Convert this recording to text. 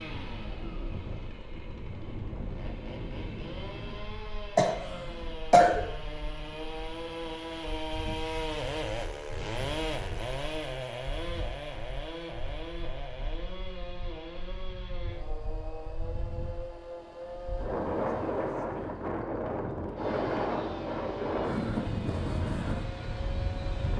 (no speech)